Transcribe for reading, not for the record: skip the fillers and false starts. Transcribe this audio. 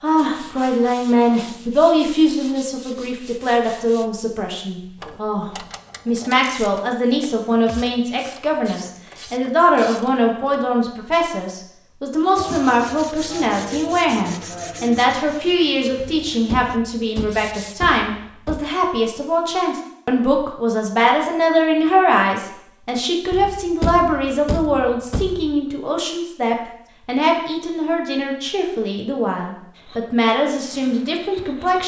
Ah, cried the dying man, with all the effusiveness of a grief declared after long suppression. Ah! Miss Maxwell, as the niece of one of Maine's ex-governors, and the daughter of one of Boydon's professors, was the most remarkable personality in Wareham, and that her few years of teaching happened to be in Rebecca's time was the happiest of all chances. One book was as bad as another in her eyes, and she could have seen the libraries of the world sinking into ocean's depth, and have eaten her dinner cheerfully the while. But matters assumed a different complexion